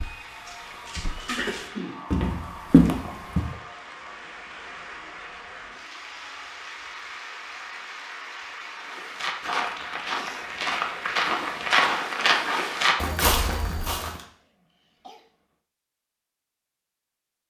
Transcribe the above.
(no speech)